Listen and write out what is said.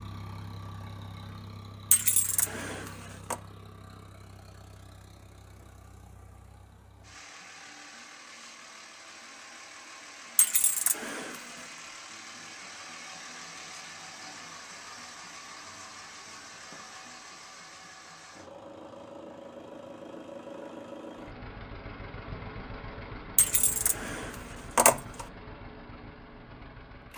(no speech)